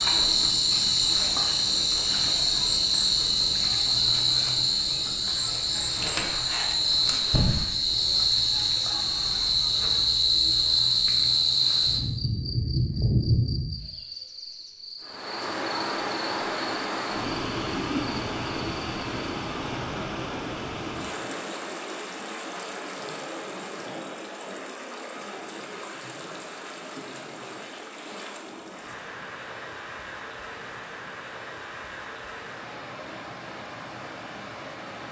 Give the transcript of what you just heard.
(no speech)